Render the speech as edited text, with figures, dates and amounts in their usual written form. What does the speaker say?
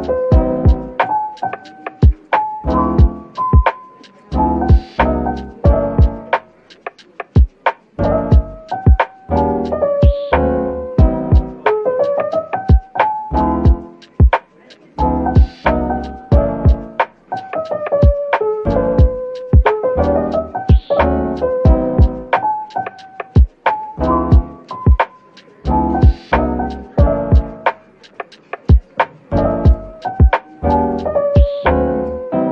(no speech)